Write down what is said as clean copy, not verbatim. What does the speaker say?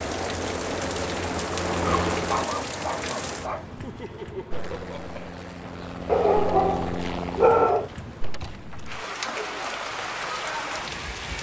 (no speech)